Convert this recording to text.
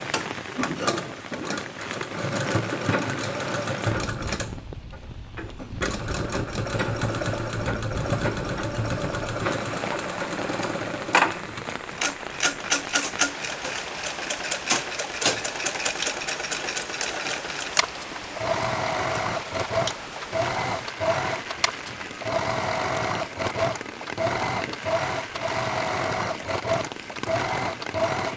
(no speech)